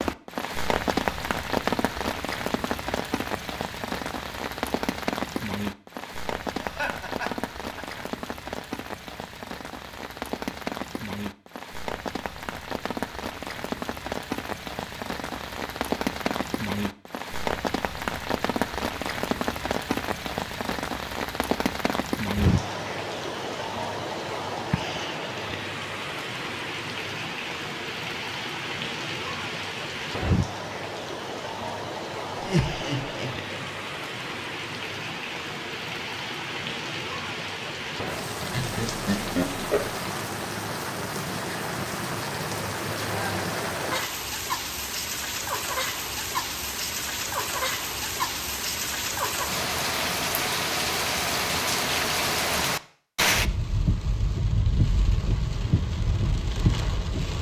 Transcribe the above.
(no speech)